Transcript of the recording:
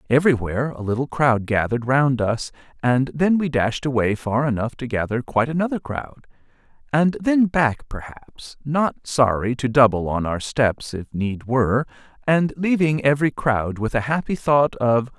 Everywhere a little crowd gathered round us, and then we dashed away far enough to gather quite another crowd. And then back, perhaps, not sorry to double on our steps if need were, and leaving every crowd with a happy thought of